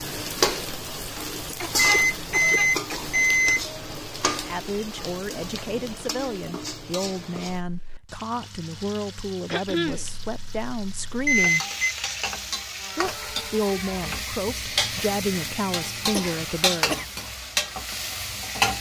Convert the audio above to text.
Average or educated civilian, the old man, caught in the whirlpool of Evan, was swept down, screaming. "Look," the old man croaked, jabbing a calloused finger at the bird.